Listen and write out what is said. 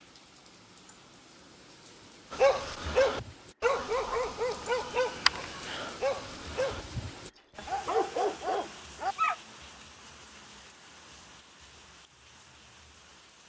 (no speech)